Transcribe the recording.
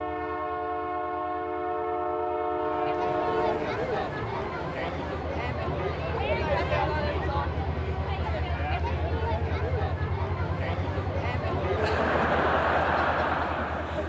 (no speech)